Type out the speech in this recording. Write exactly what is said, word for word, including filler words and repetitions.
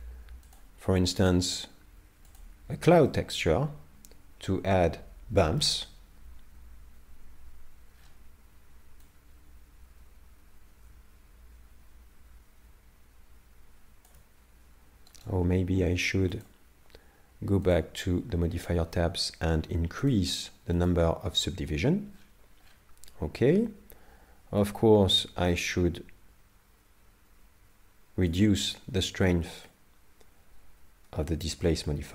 for instance, a cloud texture to add bumps. Or maybe I should go back to the modifier tabs and increase the number of subdivision. Okay. Of course, I should reduce the strength of the displace modifier.